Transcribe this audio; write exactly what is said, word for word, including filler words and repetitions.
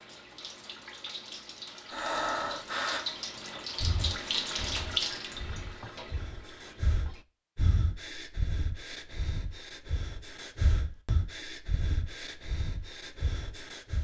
(no speech)